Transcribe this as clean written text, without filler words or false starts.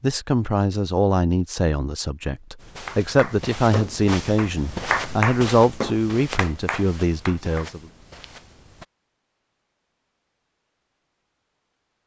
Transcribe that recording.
This comprises all I need say on the subject, except that if I had seen occasion, I had resolved to reprint a few of these details of